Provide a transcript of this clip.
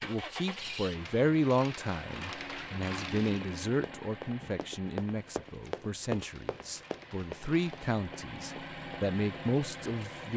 will keep for a very long time and has been a dessert or confection in Mexico for centuries. For the three counties that make most of